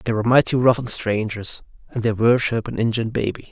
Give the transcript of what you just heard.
They were mighty rough and strangers, and they worship an Indian baby.